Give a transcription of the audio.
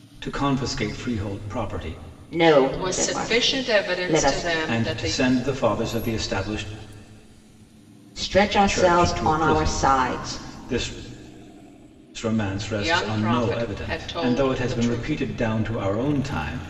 to confiscate freehold property. No. Was sufficient evidence to them and that to send the fathers of the established stretch ourselves on our sides. This romance rests on no evidence, and though it has been repeated down to our own time,